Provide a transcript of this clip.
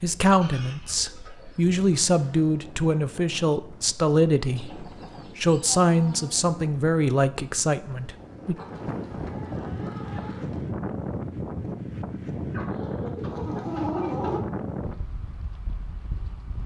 His countenance, usually subdued to an official stolidity, showed signs of something very like excitement.